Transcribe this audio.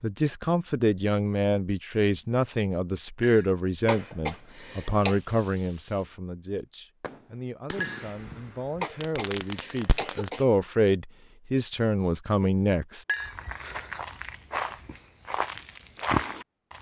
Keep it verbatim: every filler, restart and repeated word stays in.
The discomfited young man betrays nothing of the spirit of resentment upon recovering himself from the ditch, and the other son involuntarily retreats as though afraid his turn was coming next.